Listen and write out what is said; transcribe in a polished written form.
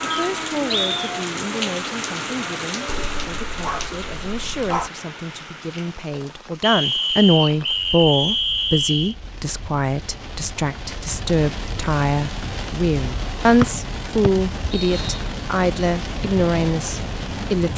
The first whole word to be in denoting something given or deposited as an assurance of something to be given, paid, or done. Annoy, bore, busy, disquiet, distract, disturb, tire, weary. Dunce, fool, idiot, idler, ignoramus, illiterate.